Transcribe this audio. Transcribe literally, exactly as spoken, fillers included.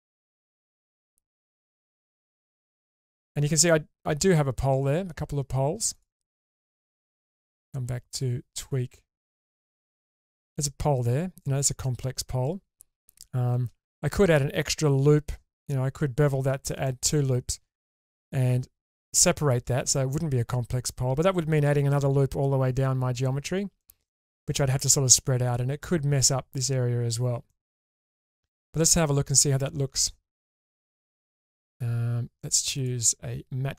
And you can see I, I do have a pole there, a couple of poles. Come back to tweak. There's a pole there, you know, it's a complex pole. Um, I could add an extra loop, you know, I could bevel that to add two loops and separate that so it wouldn't be a complex pole, but that would mean adding another loop all the way down my geometry, which I'd have to sort of spread out, and it could mess up this area as well. But let's have a look and see how that looks. Um, let's choose a matte